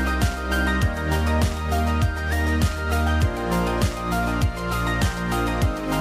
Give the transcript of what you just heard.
(no speech)